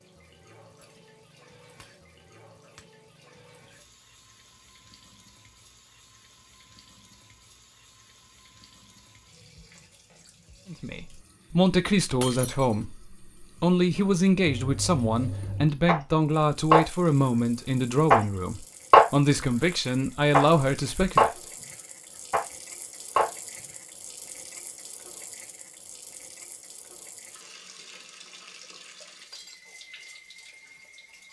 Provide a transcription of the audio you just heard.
Me. Monte Cristo was at home. Only he was engaged with someone and begged Danglars to wait for a moment in the drawing room. On this conviction, I allow her to speculate.